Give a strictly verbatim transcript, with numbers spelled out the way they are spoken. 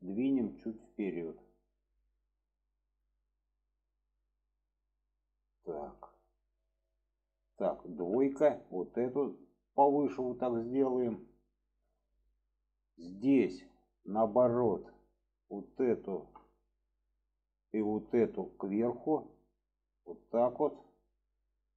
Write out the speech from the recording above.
двинем чуть вперед. Так. Так, двойка. Вот эту повыше вот так сделаем. Здесь, наоборот, вот эту и вот эту кверху. Вот так вот.